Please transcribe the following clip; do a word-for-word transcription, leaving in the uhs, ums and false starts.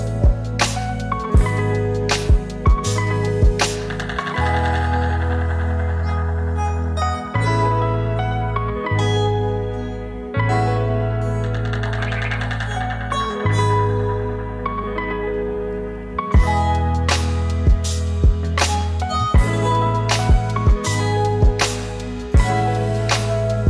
(no speech)